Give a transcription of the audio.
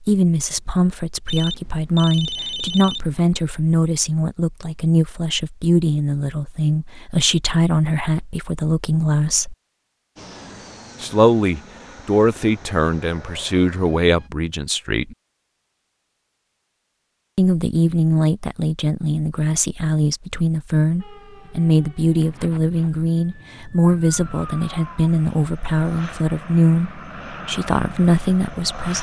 Even Mrs. Pomfret's preoccupied mind did not prevent her from noticing what looked like a new flush of beauty in the little thing as she tied on her hat before the looking-glass. Slowly, Dorothy turned and pursued her way up Regent Street. Of the evening light that lay gently in the grassy alleys between the fern and made the beauty of their living green more visible than it had been in the overpowering flood of noon. She thought of nothing that was present.